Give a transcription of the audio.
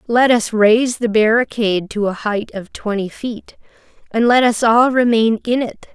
Let us raise the barricade to a height of 20 feet, and let us all remain in it